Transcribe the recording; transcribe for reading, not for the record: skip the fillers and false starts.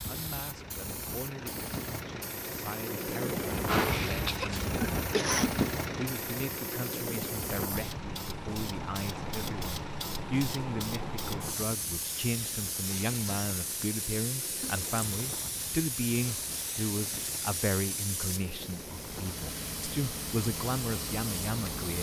unmasked and cornered in the society we would commit the transformation directly before the eyes of everyone, using the mythical drug which changed him from a young man of good appearance and family to the being who was a very incarnation of evil. Stu was a glamorous Yama Yama creator